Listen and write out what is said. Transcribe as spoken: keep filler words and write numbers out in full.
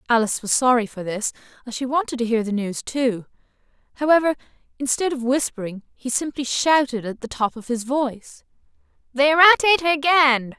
Alice was sorry for this, as she wanted to hear the news too. However, instead of whispering, he simply shouted at the top of his voice. "They're at it again!